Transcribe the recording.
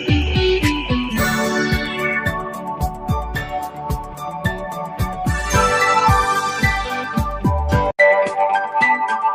(no speech)